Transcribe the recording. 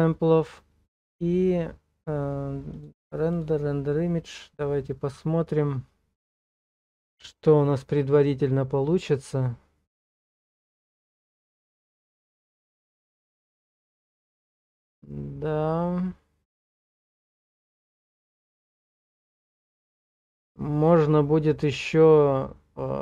сэмплов. И рендер image. Давайте посмотрим, что у нас предварительно получится. Да. Можно будет еще